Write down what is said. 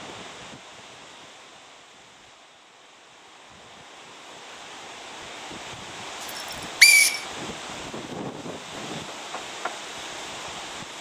(no speech)